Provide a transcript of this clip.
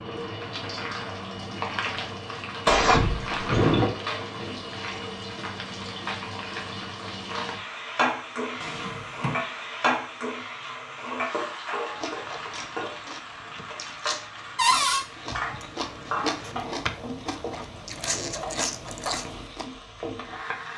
(no speech)